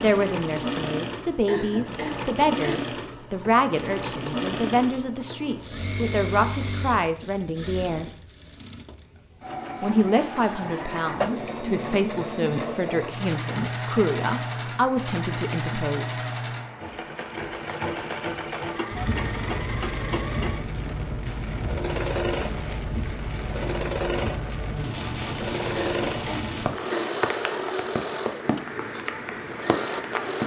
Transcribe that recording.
There were the nursemaids, the babies, the beggars, the ragged urchins, and the vendors of the street, with their raucous cries rending the air. When he left £500 to his faithful servant Frederick Higginson, courier, I was tempted to interpose.